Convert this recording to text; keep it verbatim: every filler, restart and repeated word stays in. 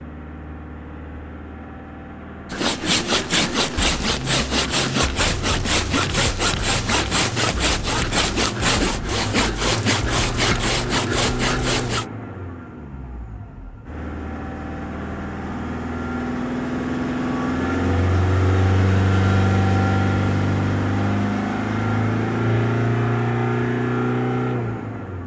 (no speech)